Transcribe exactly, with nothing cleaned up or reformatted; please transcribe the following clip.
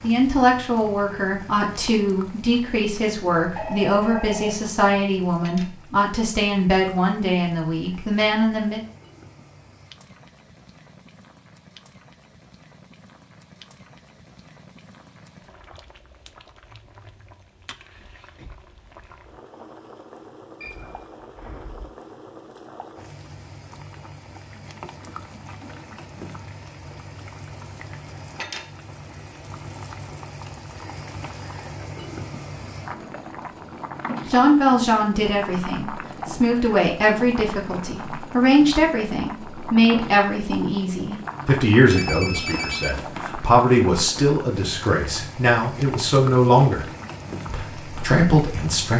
The intellectual worker ought to decrease his work, the over-busy society woman ought to stay in bed one day in the week, the man in the mid- Jean Valjean did everything, smoothed away every difficulty, arranged everything, made everything easy. Fifty years ago, the speaker said, poverty was still a disgrace. Now it was so no longer. Trampled and strangled